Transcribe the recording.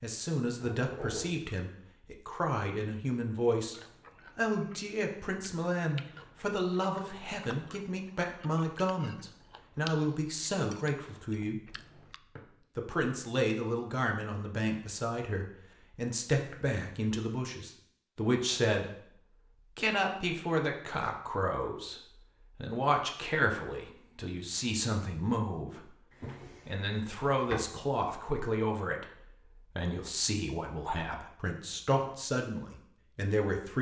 As soon as the duck perceived him, it cried in a human voice, "Oh dear Prince Milan, for the love of heaven, give me back my garment, and I will be so grateful to you." The prince laid the little garment on the bank beside her and stepped back into the bushes. The witch said, "Get up before the cock crows, and watch carefully till you see something move, and then throw this cloth quickly over it, and you'll see what will happen." The prince stopped suddenly, and there were 3